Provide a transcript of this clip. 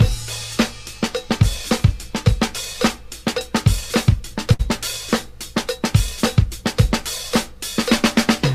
(no speech)